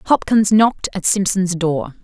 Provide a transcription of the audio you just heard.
Hopkins knocked at Simpson's door.